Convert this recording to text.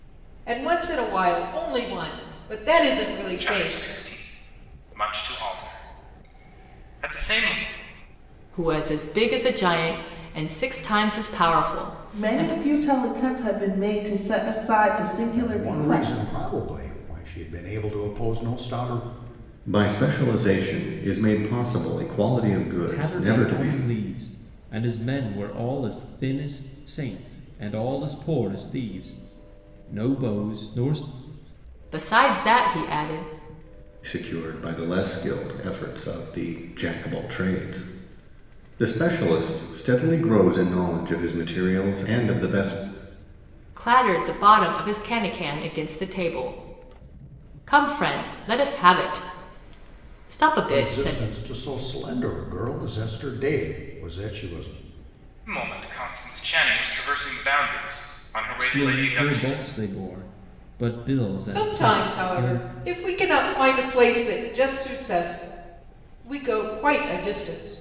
And once in a while, only one. But that isn't really fascist. Much to alter. At the same moment, who was as big as a giant and 6 times as powerful. Many futile attempts have been made to set aside the singular bequest. One reason probably why she had been able to oppose no stouter. By specialization is made possible equality of goods, never to be leaves, and his men were all as thin as saints, and all as poor as thieves. No bows, nor... Besides that, he added, secured by the less skilled efforts of the jack-of-all-trades. The specialist steadily grows in knowledge of his materials and of the best... Clattered the bottom of his cannican against the table. Come, friend, let us have it. Stop a bit, resistance to so slender a girl as Esther Day was that she was... A moment, Constance Channing was traversing the boundaries, on her way to Lady Augusta. Bolts they bore, but bills... Sometimes, however, if we cannot find a place that just suits us, we go quite a distance.